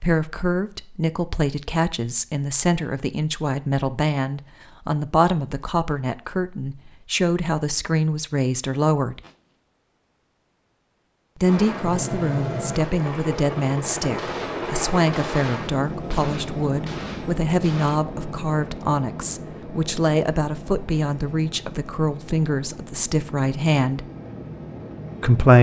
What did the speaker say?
pair of curved, nickel plated catches in the center of the inch-wide metal band on the bottom of the copper net curtain showed how the screen was raised or lowered. Dundee crossed the room, stepping over the dead man's stick, a swank affair of dark, polished wood with a heavy knob of carved onyx, which lay about a foot beyond the reach of the curled fingers of the stiff right hand. Complain